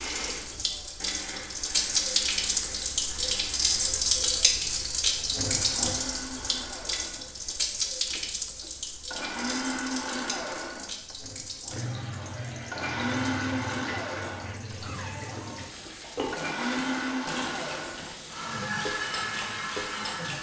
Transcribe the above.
(no speech)